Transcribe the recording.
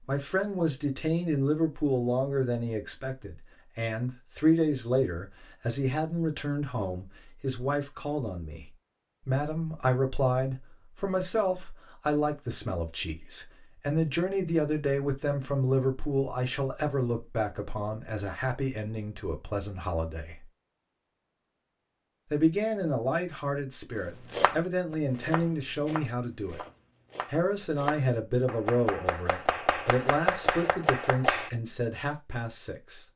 My friend was detained in Liverpool longer than he expected, and 3 days later, as he hadn't returned home, his wife called on me. "Madam," I replied, "for myself, I like the smell of cheese, and the journey the other day with them from Liverpool I shall ever look back upon as a happy ending to a pleasant holiday." They began in a light-hearted spirit, evidently intending to show me how to do it. Harris and I had a bit of a row over it, but at last split the difference and said 6:30.